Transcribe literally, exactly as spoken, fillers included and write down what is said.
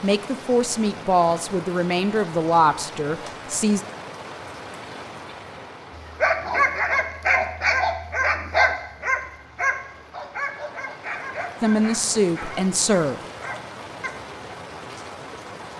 Make the force meat balls with the remainder of the lobster. Season. Them in the soup and serve.